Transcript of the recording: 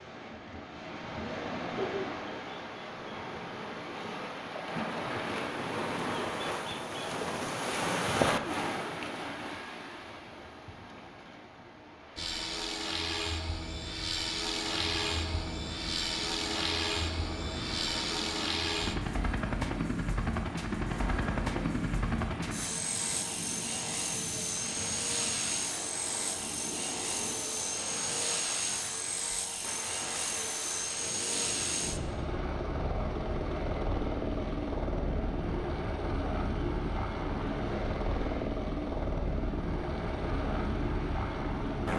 (no speech)